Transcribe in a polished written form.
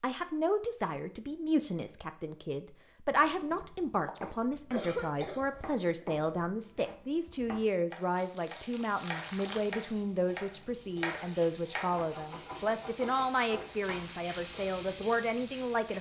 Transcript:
I have no desire to be mutinous, Captain Kidd, but I have not embarked upon this enterprise for a pleasure sail down the Styx. These 2 years rise like 2 mountains midway between those which precede and those which follow them. Blessed if in all my experience I ever sailed athwart anything like it